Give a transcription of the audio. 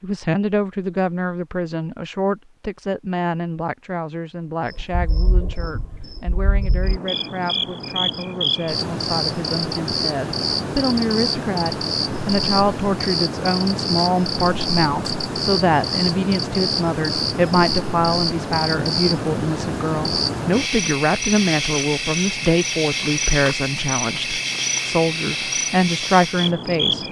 He was handed over to the governor of the prison, a short, thick-set man in black trousers and black shag woolen shirt, and wearing a dirty red cap with tricolor rosette on the side of his unkempt head. Spit on the aristocrat, and the child tortured its own small, parched mouth, so that, in obedience to its mother, it might defile and bespatter a beautiful, innocent girl. No figure wrapped in a mantle will from this day forth leave Paris unchallenged. Soldiers, and to strike her in the face,